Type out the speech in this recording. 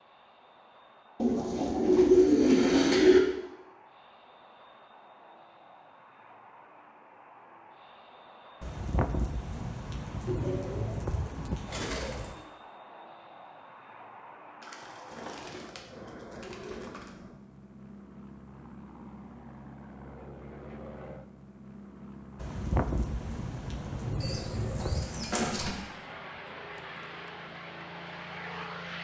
(no speech)